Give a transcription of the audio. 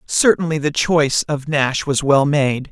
Certainly the choice of Nash was well made.